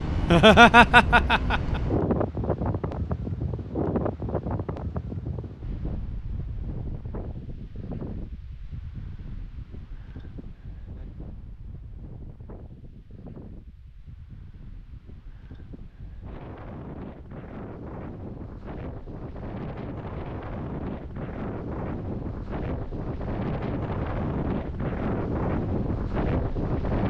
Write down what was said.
(no speech)